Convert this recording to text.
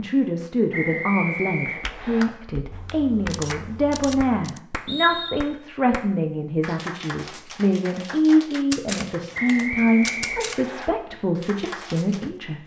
Intruder stood within arm's length, collected, amiable, debonair, nothing threatening in his attitude, merely an easy and at the same time quite respectful suggestion of interest.